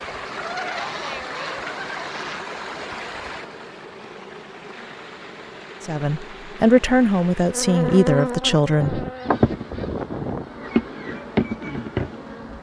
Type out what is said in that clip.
7, and return home without seeing either of the children.